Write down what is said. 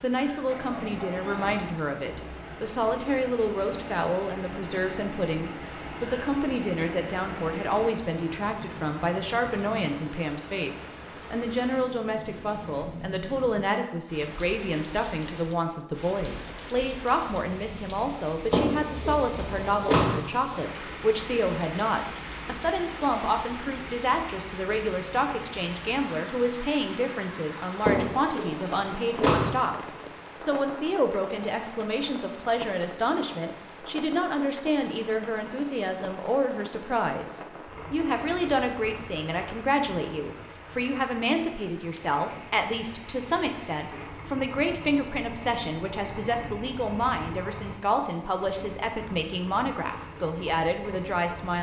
The nice little company dinner reminded her of it, the solitary little roast fowl and the preserves and puddings, but the company dinners at Downport had always been detracted from by the sharp annoyance in Pam's face, and the general domestic bustle, and the total inadequacy of gravy and stuffing to the wants of the boys. Lady Throckmorton missed him also, but she had the solace of her novel liquid chocolate, which Theo had not. A sudden slump often proves disastrous to the regular stock exchange gambler who is paying differences on large quantities of unpaid-for stock. So when Theo broke into exclamations of pleasure and astonishment, she did not understand either her enthusiasm or her surprise. "You have really done a great thing, and I congratulate you, for you have emancipated yourself, at least to some extent, from the great fingerprint obsession which has possessed the legal mind ever since Galton published his epoch-making monograph," Goethe added with a dry smile.